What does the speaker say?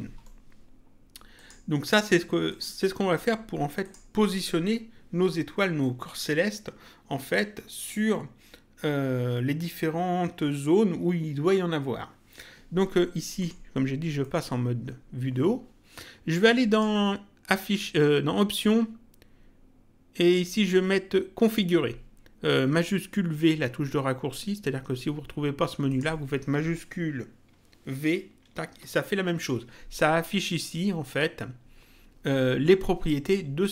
Donc ça, c'est ce qu'on va faire pour en fait positionner nos étoiles, nos corps célestes, en fait, sur les différentes zones où il doit y en avoir. Donc ici, comme j'ai dit, je passe en mode vue de haut. Je vais aller dans Options, et ici je vais mettre Configurer. Majuscule V, la touche de raccourci, c'est-à-dire que si vous ne retrouvez pas ce menu-là, vous faites majuscule V, tac, et ça fait la même chose. Ça affiche ici, en fait, les propriétés de